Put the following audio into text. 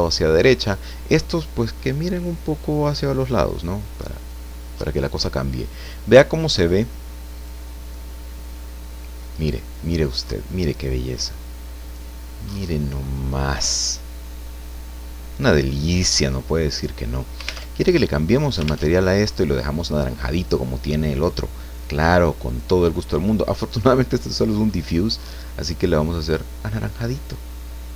hacia derecha. Estos pues que miren un poco hacia los lados, ¿no? Para que la cosa cambie. Vea cómo se ve. Mire usted, mire qué belleza. Mire nomás. Una delicia, no puede decir que no. ¿Quiere que le cambiemos el material a esto y lo dejamos anaranjadito como tiene el otro? Claro, con todo el gusto del mundo. Afortunadamente este solo es un diffuse, así que le vamos a hacer anaranjadito.